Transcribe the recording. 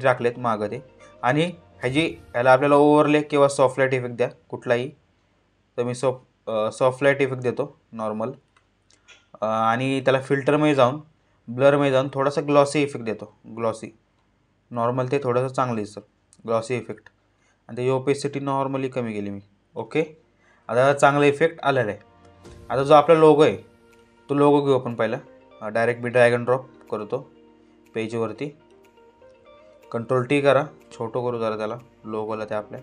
टाकलेत मागं ते. आणि ह्याला आपल्याला ओव्हरले किंवा सॉफ्ट लाईट इफेक्ट द्या कुठलाही. तर मी सॉफ्ट लाईट इफेक्ट देतो नॉर्मल. आणि त्याला फिल्टरमध्ये जाऊन ब्लरमध्ये जाऊन थोडासा ग्लॉसी इफेक्ट देतो. ग्लॉसी नॉर्मल ते थोडंसं चांगलं दिसतं ग्लॉसी इफेक्ट. आणि त्याची ओपेसिटी नॉर्मली कमी केली मी. ओके, आता चांगला इफेक्ट आलेला आहे. आता जो आपला लोगो आहे तो लोगो घेऊ आपण पहिला. Direct me drag and drop करतो पेजवरती. कंट्रोल T करा, छोटं करू जरा त्याला लोगोला त्या आपल्या.